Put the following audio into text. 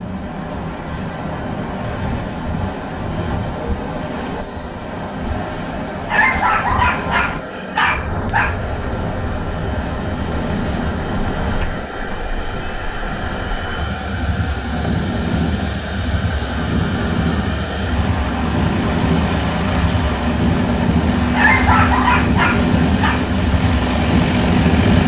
(no speech)